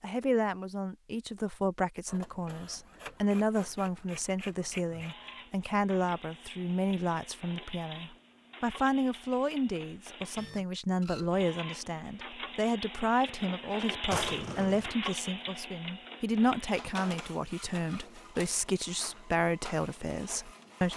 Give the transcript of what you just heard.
A heavy lamp was on each of the 4 brackets in the corners, and another swung from the centre of the ceiling, and candelabra threw many lights from the piano. By finding a flaw in deeds, or something which none but lawyers understand, they had deprived him of all his property and left him to sink or swim. He did not take calmly to what he termed those skittish, sparrow-tailed affairs.